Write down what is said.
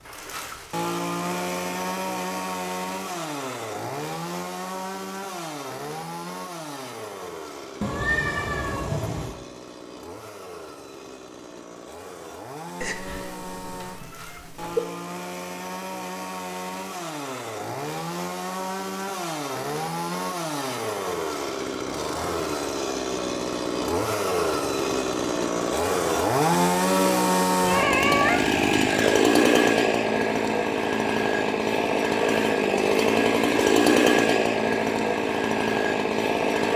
(no speech)